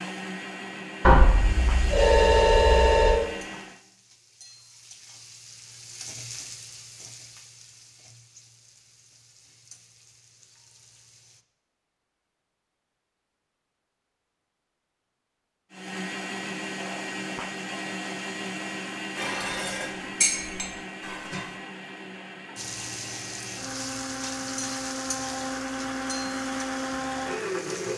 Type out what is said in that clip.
(no speech)